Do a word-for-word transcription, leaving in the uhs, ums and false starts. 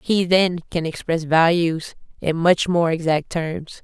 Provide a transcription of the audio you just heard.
he then can express values in much more exact terms.